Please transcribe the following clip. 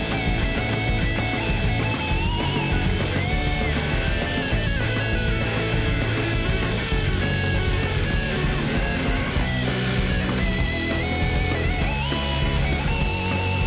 (no speech)